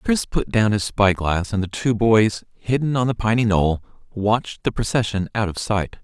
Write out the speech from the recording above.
Chris put down his spyglass, and the two boys, hidden on the piney knoll, watched the procession out of sight.